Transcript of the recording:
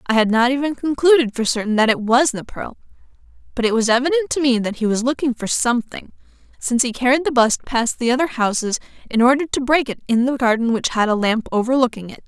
I had not even concluded for certain that it was the pearl, but it was evident to me that he was looking for something, since he carried the bust past the other houses in order to break it in the garden which had a lamp overlooking it.